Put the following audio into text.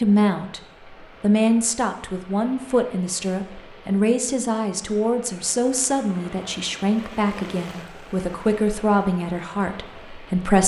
To mount, the man stopped with one foot in the stirrup and raised his eyes towards her so suddenly that she shrank back again, with a quicker throbbing at her heart, and pressed